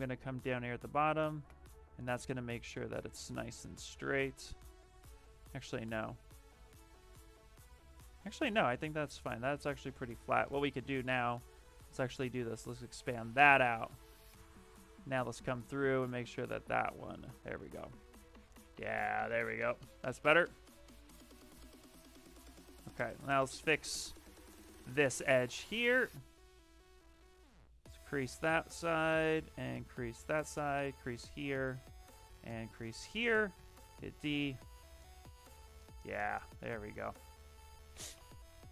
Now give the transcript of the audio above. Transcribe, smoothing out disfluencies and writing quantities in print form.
I'm going to come down here at the bottom, and that's going to make sure that it's nice and straight. Actually, no. I think that's fine. That's actually pretty flat. What we could do now, let's actually do this. Let's expand that out. Now let's come through and make sure that that one, there we go. Yeah, there we go. That's better. Okay, now let's fix this edge here. Let's crease that side and crease that side, crease here and crease here. Hit D. Yeah, there we go.